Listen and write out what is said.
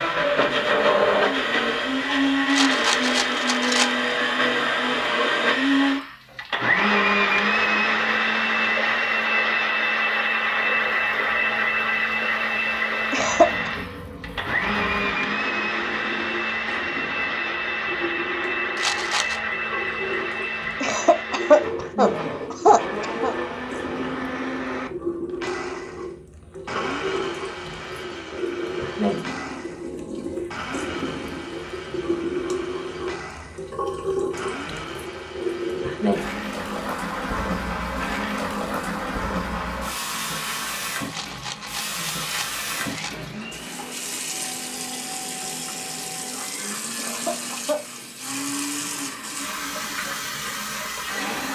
(no speech)